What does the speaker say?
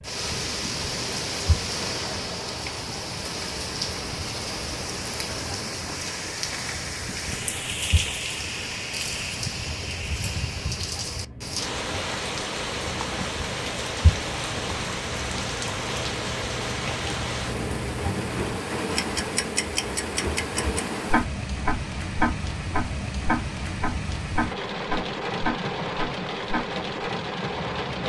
(no speech)